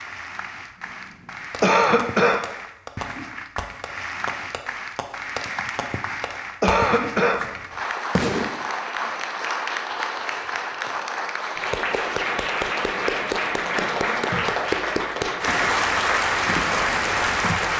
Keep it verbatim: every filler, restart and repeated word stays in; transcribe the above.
(no speech)